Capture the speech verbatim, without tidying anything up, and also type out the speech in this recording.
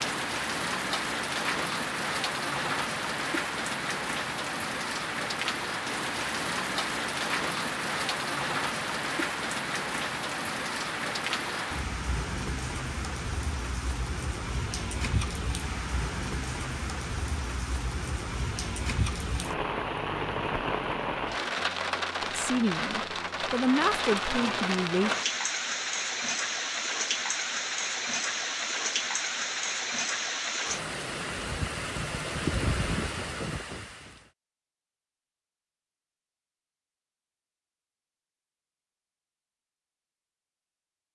But the master proved to be racist.